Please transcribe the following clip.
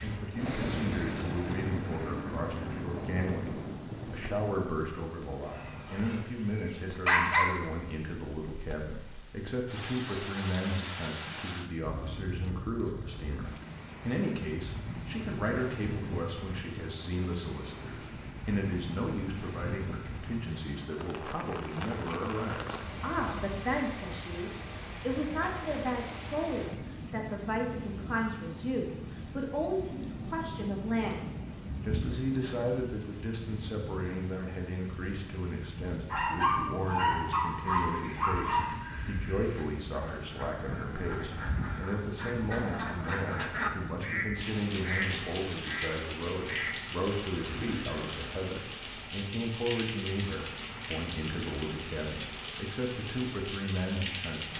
As the few passengers who were waiting for her crossed the short gangway, a shower burst over the lot, and in a few minutes had driven everyone into the little cabin, except the 2 or 3 men who constituted the officers and crew of the steamer. In any case, she can write her cable to us when she has seen the solicitors, and it is no use providing for contingencies that will probably never arise. Ah, but then, says she, it was not to their bad souls that the vices and crimes were due, but only to this question of land. Just as he decided that the distance separating them had increased to an extent which warranted his continuing the chase, he joyfully saw her slacken her pace, and at the same moment a man, who must have been sitting behind the boulder beside the road, rose to his feet out of the heather, and came forward to meet her, going into the little cabin, except the 2 or 3 men who constituted